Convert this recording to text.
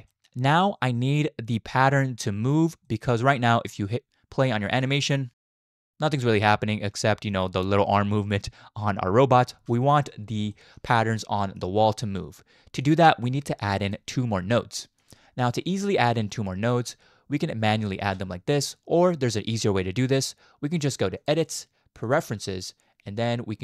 Now I need the pattern to move, because right now if you hit play on your animation, nothing's really happening except, the little arm movement on our robot. We want the patterns on the wall to move. To do that, we need to add in 2 more nodes. Now to easily add in 2 more nodes, we can manually add them like this, or there's an easier way to do this. We can just go to Edits, Preferences, and then we can